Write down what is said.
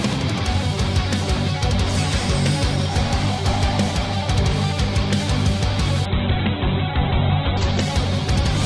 (no speech)